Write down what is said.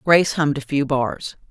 Grace hummed a few bars.